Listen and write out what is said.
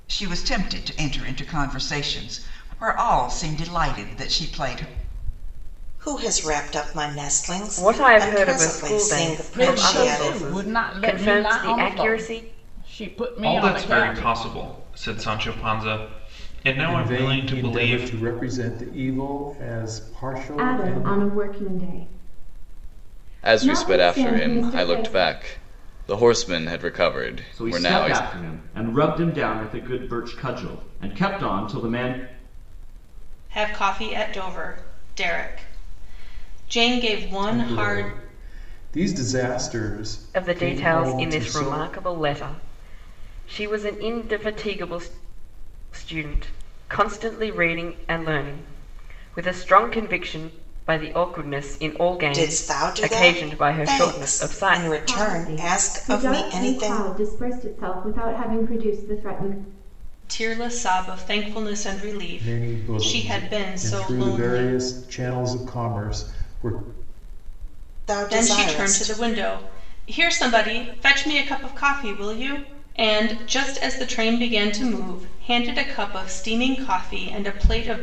She was tempted to enter into conversations where all seemed delighted that she played. Who has wrapped up my nestlings? What I have heard of a school dance from other sources confirms the accuracy. She put me all that's very possible, said Sancho Panza, and now I'm willing to believe to represent the evil as partial and on a working day. As we sped after him, I looked back. The horseman had recovered. So we stepped after him and rubbed him down with a good birch cudgel, and kept on till the man... Have coffee at Dover, Derek. Jane gave one hard... These disasters... Of the details in this remarkable letter. She was an indefatigable student, constantly reading and learning, with a strong conviction by the awkwardness in all games occasioned by her shortness of sight. In return, ask of me anything. The cloud dispersed itself without having produced the threatened tearless sob of thankfulness and relief. She had been so lonely. The various channels of commerce were. Then she turned to the window. Here, somebody, fetch me a cup of coffee, will you? And just as the train began to move, handed a cup of steaming coffee and a plate of